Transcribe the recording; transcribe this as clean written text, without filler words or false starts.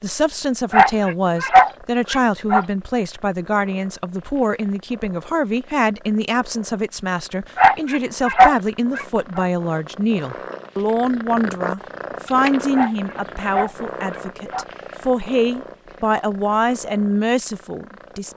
The substance of her tale was that a child who had been placed by the guardians of the poor in the keeping of Harvey had, in the absence of its master, injured itself badly in the foot by a large needle. The lone wanderer finds in him a powerful advocate, for he, by a wise and merciful